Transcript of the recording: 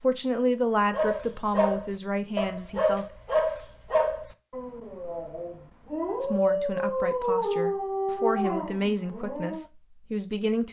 Fortunately, the lad gripped the pommel with his right hand as he fell once more to an upright posture. Before him, with amazing quickness, he was beginning to